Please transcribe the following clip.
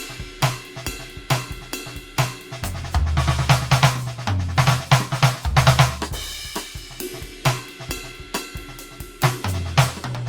(no speech)